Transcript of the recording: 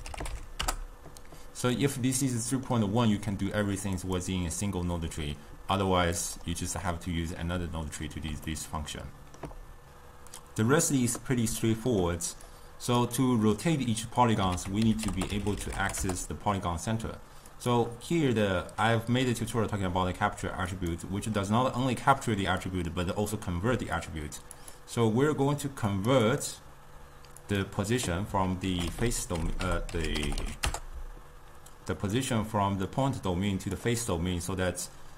So if this is 3.1, you can do everything within a single node tree. Otherwise, you just have to use another node tree to do this function. The rest is pretty straightforward. So to rotate each polygons, we need to be able to access the polygon center. So here I've made a tutorial talking about the capture attribute, which does not only capture the attribute, but also convert the attribute. So we're going to convert the position from the face domain, the position from the point domain to the face domain, so that